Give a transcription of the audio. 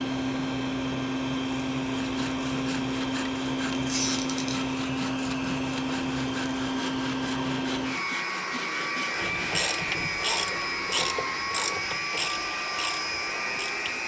(no speech)